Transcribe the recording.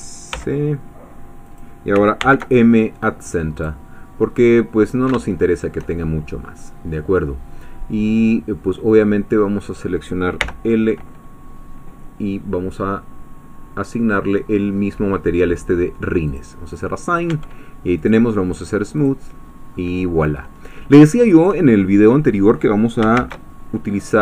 C. Y ahora Alt M Add Center, porque pues no nos interesa que tenga mucho más, ¿de acuerdo? Y pues obviamente vamos a seleccionar L y vamos a asignarle el mismo material de rines. Vamos a hacer Assign y ahí tenemos, vamos a hacer Smooth y voilà. Le decía yo en el video anterior que vamos a utilizar